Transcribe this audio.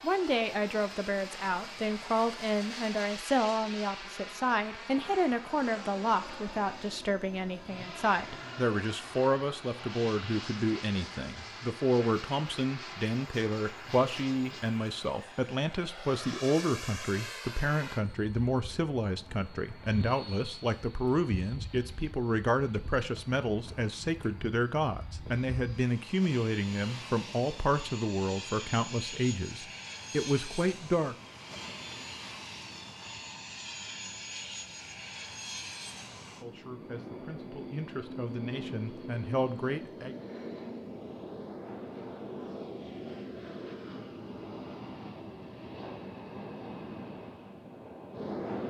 One day I drove the birds out, then crawled in under a sill on the opposite side and hid in a corner of the loft without disturbing anything inside. There were just 4 of us left aboard who could do anything. The 4 were Thompson, Dan Taylor, Quashie, and myself. Atlantis was the older country, the parent country, the more civilized country, and doubtless, like the Peruvians, its people regarded the precious metals as sacred to their gods, and they had been accumulating them from all parts of the world for countless ages. It was quite dark. Culture as the principal interest of the nation and held great